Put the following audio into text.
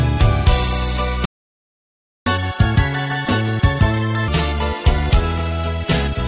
(no speech)